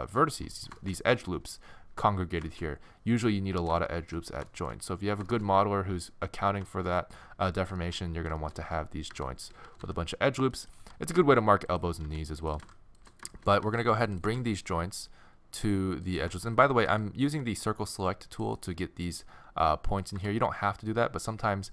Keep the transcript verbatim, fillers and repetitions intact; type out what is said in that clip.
vertices, these, these edge loops congregated here. Usually you need a lot of edge loops at joints. So if you have a good modeler who's accounting for that uh, deformation, you're going to want to have these joints with a bunch of edge loops. It's a good way to mark elbows and knees as well. But we're going to go ahead and bring these joints to the edges. And by the way, I'm using the circle select tool to get these uh, points in here. You don't have to do that, but sometimes